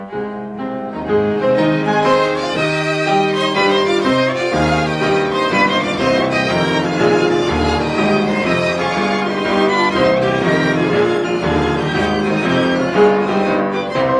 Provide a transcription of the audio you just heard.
(no speech)